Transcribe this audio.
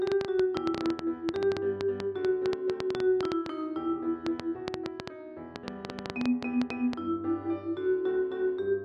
(no speech)